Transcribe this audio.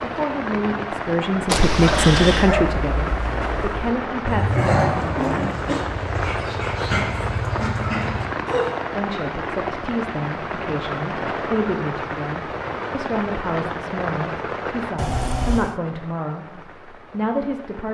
Before had many excursions and picnics into the country together, but Kenneth and Patsy friendship, except to tease them occasionally, in a good mood for them, was around the palace this morning. Besides, I'm not going tomorrow. Now that his departure